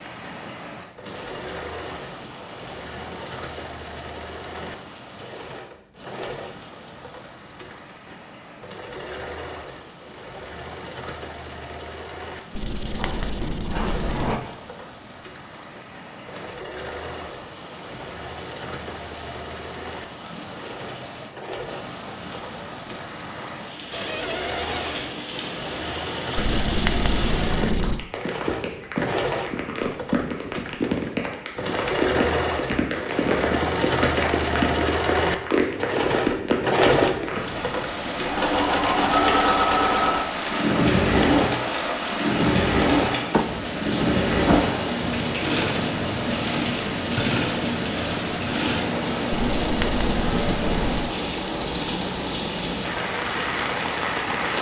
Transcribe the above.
(no speech)